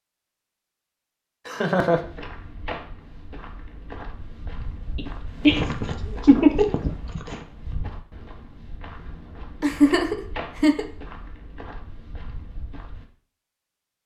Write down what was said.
(no speech)